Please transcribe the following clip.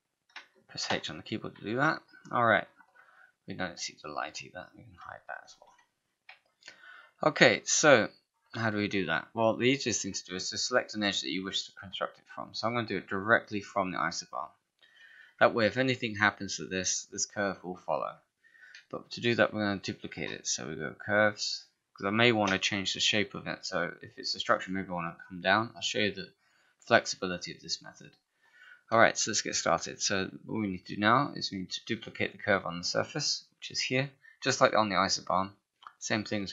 Press H on the keyboard to do that. Alright, we don't see the light either, we can hide that as well. Okay, so how do we do that? Well, the easiest thing to do is to select an edge that you wish to construct it from. So I'm going to do it directly from the isobar. That way, if anything happens to this curve will follow. But to do that, we're going to duplicate it. So we go curves, because I may want to change the shape of it. So if it's a structure, maybe I want to come down. I'll show you the flexibility of this method. Alright, so let's get started. So what we need to do now is we need to duplicate the curve on the surface, which is here, just like on the isobar. Same thing as